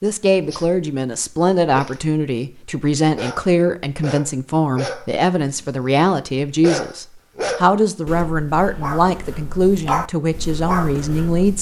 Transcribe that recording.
This gave the clergyman a splendid opportunity to present in clear and convincing form the evidence for the reality of Jesus. How does the Reverend Barton like the conclusion to which his own reasoning leads